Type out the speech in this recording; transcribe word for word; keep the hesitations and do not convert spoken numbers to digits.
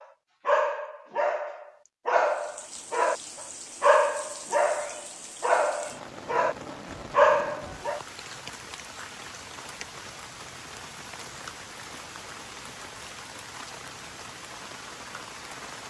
(no speech)